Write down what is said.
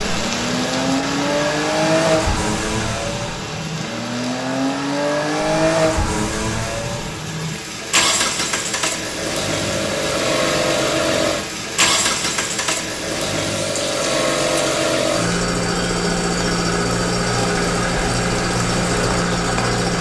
(no speech)